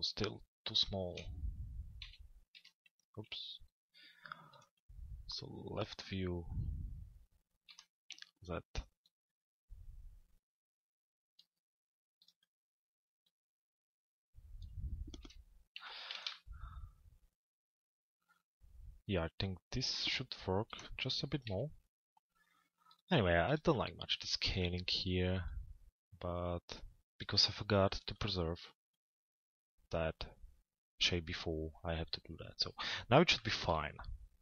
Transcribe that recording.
Still too small. Oops. So left view Z. Yeah, I think this should work just a bit more. Anyway, I don't like much the scaling here, but because I forgot to preserve that shape before, I have to do that. So now it should be fine.